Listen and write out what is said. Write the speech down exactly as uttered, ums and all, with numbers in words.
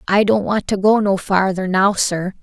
I don't want to go no farther now, sir.